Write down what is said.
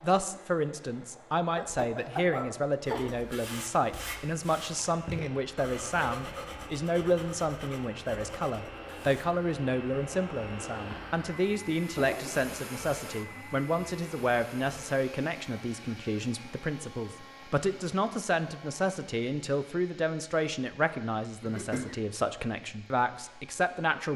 Thus, for instance, I might say that hearing is relatively nobler than sight, inasmuch as something in which there is sound is nobler than something in which there is colour, though colour is nobler and simpler than sound. And to these the intellect assents of necessity, when once it is aware of the necessary connection of these conclusions with the principles. But it does not assent of necessity until through the demonstration it recognises the necessity of such connection of acts, except the natural